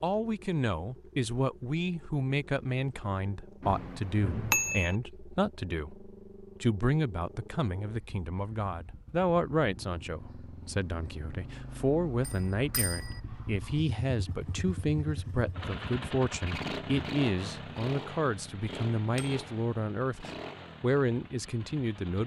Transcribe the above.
All we can know is what we who make up mankind ought to do, and not to do, to bring about the coming of the kingdom of God. Thou art right, Sancho, said Don Quixote, for with a knight-errant, if he has but 2 fingers' breadth of good fortune, it is on the cards to become the mightiest lord on earth, wherein is continued the